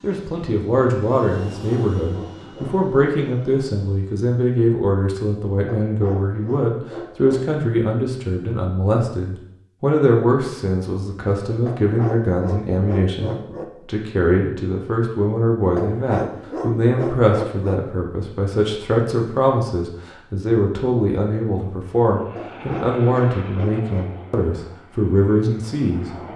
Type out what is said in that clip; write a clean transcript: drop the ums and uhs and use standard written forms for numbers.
There's plenty of large water in this neighborhood. Before breaking up the assembly, Kazembe gave orders to let the white man go where he would, through his country undisturbed and unmolested. One of their worst sins was the custom of giving their guns and ammunition to carry to the first woman or boy they met, whom they impressed for that purpose by such threats or promises as they were totally unable to perform and unwarranted in making orders for rivers and seas.